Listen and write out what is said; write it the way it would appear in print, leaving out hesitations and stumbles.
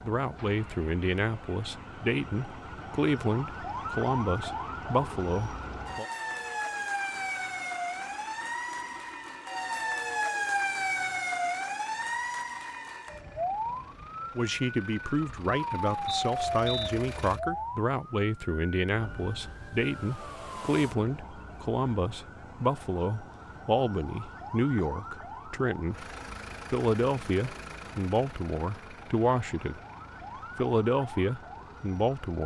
The route lay through Indianapolis, Dayton, Cleveland, Columbus, Buffalo, Was she to be proved right about the self-styled Jimmy Crocker? The route lay through Indianapolis, Dayton, Cleveland, Columbus, Buffalo, Albany, New York, Trenton, Philadelphia, and Baltimore to Washington, Philadelphia, and Baltimore.